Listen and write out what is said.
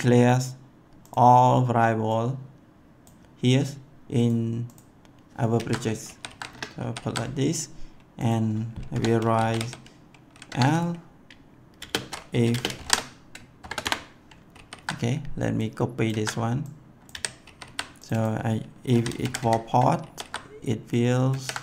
clears all variable here in our project. So put like this, and we write L if. Okay, let me copy this one. So if equal port, it will